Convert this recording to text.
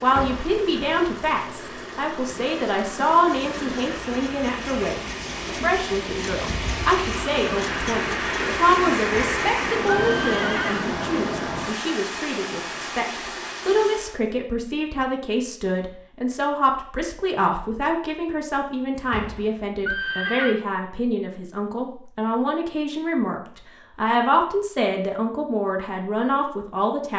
While you pinned me down to facts, I will say that I saw Nancy Hanks Lincoln at her wedding. Fresh-looking girl, I should say over 20. Tom was a respectable man as you choose, and she was treated with respect. Little Miss Cricket perceived how the case stood, and so hopped briskly off without giving herself even time to be offended. A very high opinion of his uncle, and on one occasion remarked, "I have often said that Uncle Mord had run off with all the talent